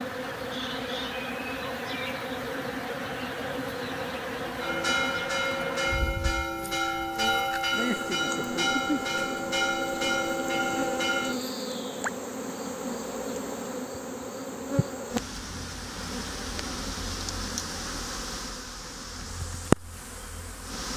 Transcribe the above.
(no speech)